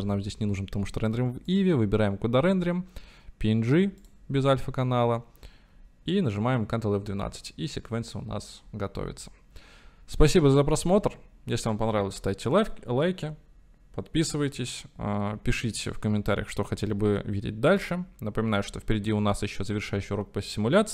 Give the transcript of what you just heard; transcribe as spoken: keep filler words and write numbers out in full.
нам здесь не нужен, потому что рендерим в Eevee. Выбираем, куда рендерим. пи эн джи без альфа-канала. И нажимаем контрол эф двенадцать. И секвенция у нас готовится. Спасибо за просмотр. Если вам понравилось, ставьте лайки. Подписывайтесь, пишите в комментариях, что хотели бы видеть дальше. Напоминаю, что впереди у нас еще завершающий урок по симуляции.